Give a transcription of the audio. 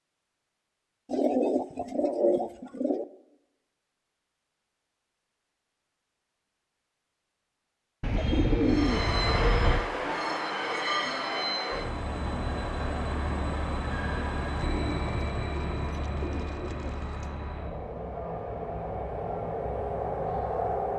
(no speech)